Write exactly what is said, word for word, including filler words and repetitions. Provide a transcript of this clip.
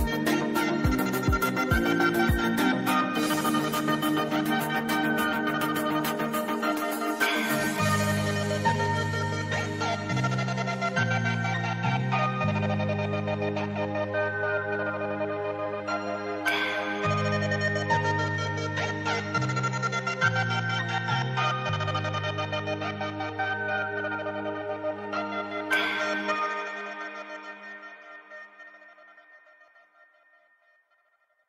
(no speech)